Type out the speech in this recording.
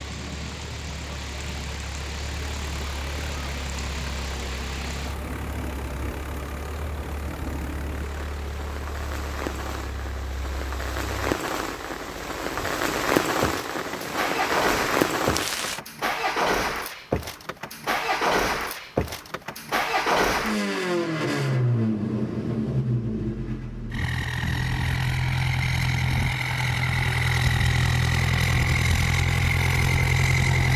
(no speech)